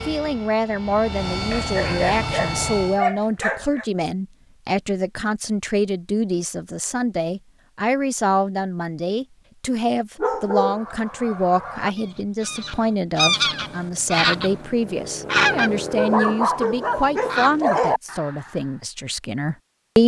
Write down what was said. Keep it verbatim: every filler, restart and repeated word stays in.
feeling rather more than the usual reaction so well known to clergymen after the concentrated duties of the Sunday, I resolved on Monday to have the long country walk I had been disappointed of on the Saturday previous. I understand you used to be quite fond of that sort of thing, Mister Skinner.